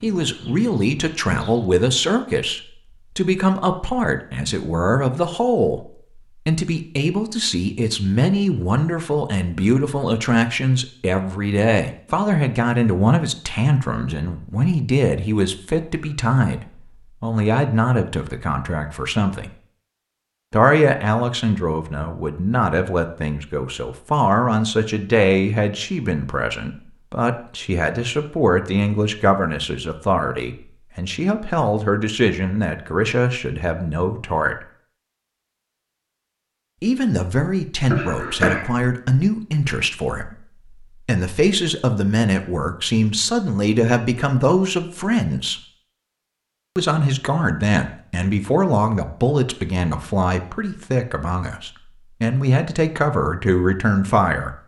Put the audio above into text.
He was really to travel with a circus, to become a part, as it were, of the whole, and to be able to see its many wonderful and beautiful attractions every day. Father had got into one of his tantrums, and when he did, he was fit to be tied. Only I'd not have took the contract for something. Darya Alexandrovna would not have let things go so far on such a day had she been present, but she had to support the English governess's authority, and she upheld her decision that Grisha should have no tart. Even the very tent ropes had acquired a new interest for him, and the faces of the men at work seemed suddenly to have become those of friends. He was on his guard then, and before long the bullets began to fly pretty thick among us, and we had to take cover to return fire.